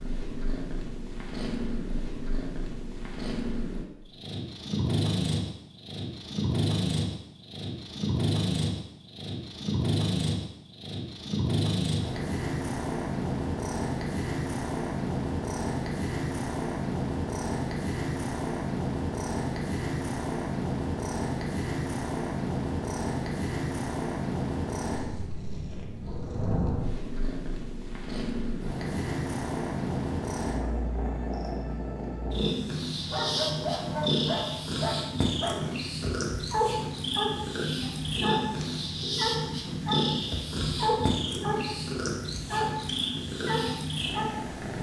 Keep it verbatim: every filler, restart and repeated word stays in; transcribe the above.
(no speech)